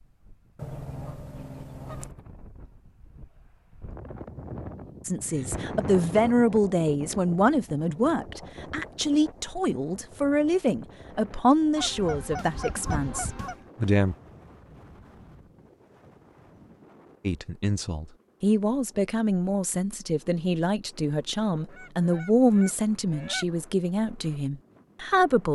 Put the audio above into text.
Of the venerable days when one of them had worked, actually toiled for a living upon the shores of that expanse. Madame. Hate and insult. He was becoming more sensitive than he liked to her charm and the warm sentiment she was giving out to him. Habitable